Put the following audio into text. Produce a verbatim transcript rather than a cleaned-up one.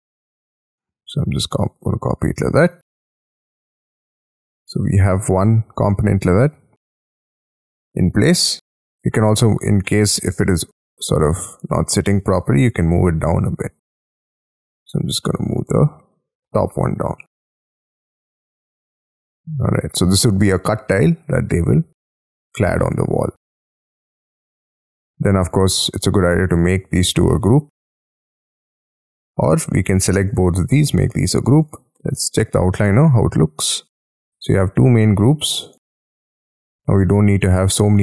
So I'm just going to copy it like that. So we have one component like that in place. You can also, in case if it is sort of not sitting properly, you can move it down a bit. So I'm just going to move the top one down. Alright, so this would be a cut tile that they will clad on the wall. Then of course, it's a good idea to make these two a group. Or we can select both of these, make these a group. Let's check the outline now, how it looks. So you have two main groups. Now we don't need to have so many